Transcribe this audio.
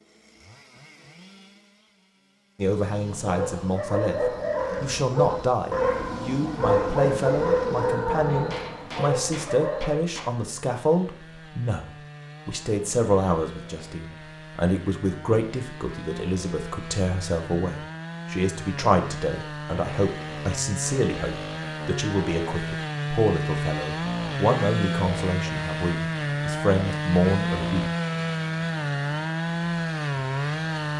The overhanging sides of Montfalef. You shall not die. You, my playfellow, my companion, my sister, perish on the scaffold? No. We stayed several hours with Justine, and it was with great difficulty that Elizabeth could tear herself away. She is to be tried today, and I sincerely hope, that she will be acquitted. Poor little fellow. One only consolation have we. His friends mourn and weep.